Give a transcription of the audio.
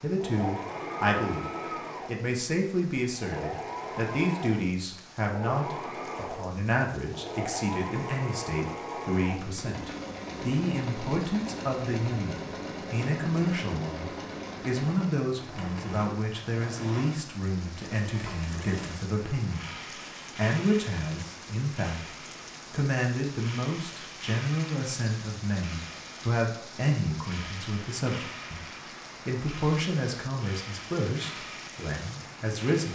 Hitherto, I believe, it may safely be asserted that these duties have not, upon an average, exceeded in any state 3%. The importance of the Union in a commercial one is one of those points about which there is least room to entertain a difference of opinion, and which has, in fact, commanded the most general assent of men who have any acquaintance with the subject. In proportion as commerce has flourished, land has risen